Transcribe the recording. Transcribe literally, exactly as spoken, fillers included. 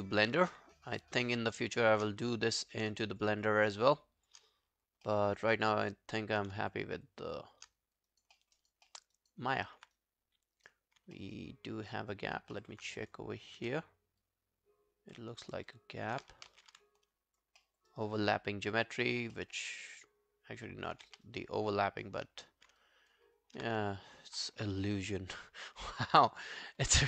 Blender. I think in the future I will do this into the Blender as well, but right now I think I'm happy with the Maya. We do have a gap. Let me check over here. It looks like a gap. Overlapping geometry, which actually not the overlapping, but yeah, it's illusion. Wow, it's